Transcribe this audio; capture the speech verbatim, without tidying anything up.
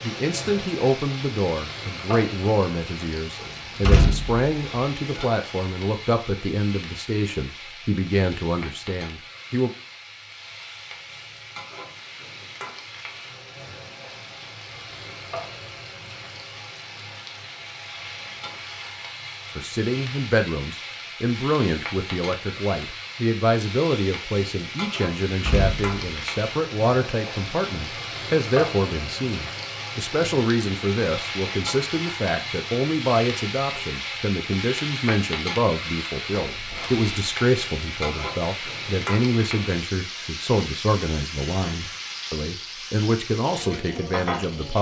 The instant he opened the door, a great roar met his ears, and as he sprang onto the platform and looked up at the end of the station, he began to understand. He will... for sitting and bedrooms, and brilliant with the electric light. The advisability of placing each engine and shafting in a separate watertight compartment has therefore been seen. The special reason for this will consist in the fact that only by its adoption can the conditions mentioned above be fulfilled. It was disgraceful, he told himself, that any misadventure should so disorganize the line, and which can also take advantage of the power